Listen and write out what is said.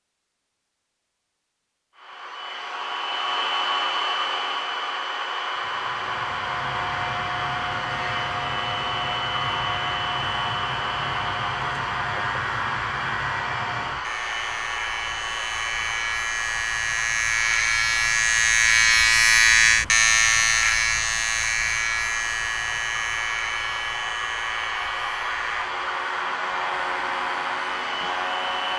(no speech)